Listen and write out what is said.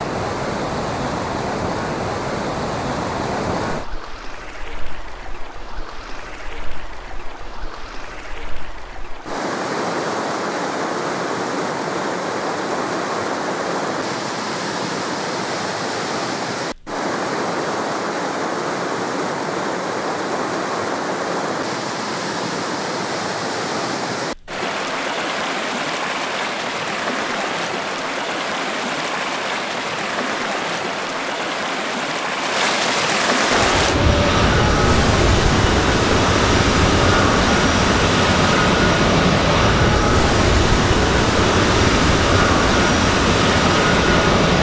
(no speech)